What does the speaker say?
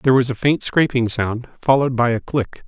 There was a faint scraping sound, followed by a click.